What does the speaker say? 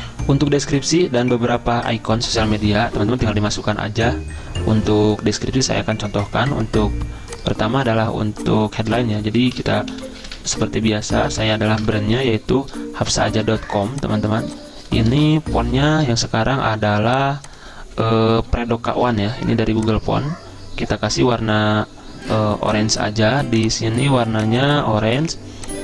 Untuk deskripsi dan beberapa ikon sosial media, teman-teman tinggal dimasukkan aja. Untuk deskripsi saya akan contohkan. Untuk pertama adalah untuk headline-nya. Jadi kita seperti biasa, saya adalah brandnya yaitu hapsaja.com, teman-teman. Ini fontnya yang sekarang adalah Predok K1 ya. Ini dari Google Font. Kita kasih warna orange aja. Di sini warnanya orange.